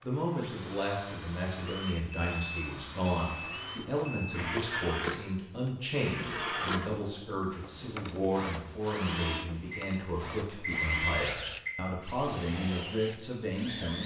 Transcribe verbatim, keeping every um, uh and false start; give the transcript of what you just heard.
The moment the last of the Macedonian dynasty was gone, the elements of discord seemed unchanged, and the double scourge of civil war and foreign invasion began to afflict the empire. Now depositing in the great surveying stone